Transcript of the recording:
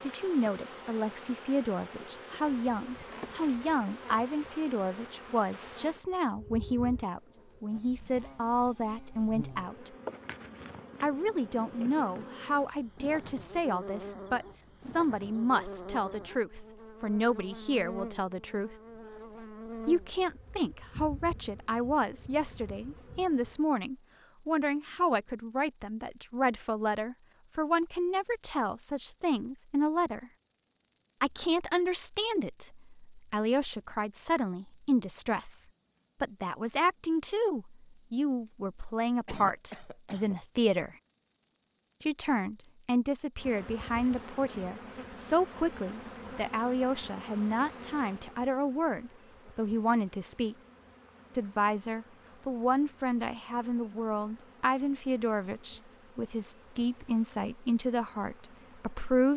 Did you notice, Alexey Fyodorovitch, how young Ivan Fyodorovitch was just now when he went out, when he said all that and went out? I really don't know how I dare to say all this, but somebody must tell the truth, for nobody here will tell the truth. You can't think how wretched I was yesterday and this morning, wondering how I could write them that dreadful letter, for one can never tell such things in a letter. I can't understand it, Alyosha cried suddenly, in distress. But that was acting too. You were playing a part, as in a theater. She turned and disappeared behind the portière so quickly that Alyosha had not time to utter a word, though he wanted to speak. Advisor, the one friend I have in the world, Ivan Fyodorovitch, with his deep insight into the heart, approved